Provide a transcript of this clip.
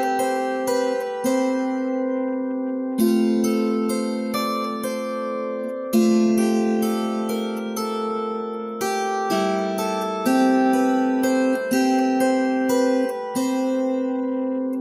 (no speech)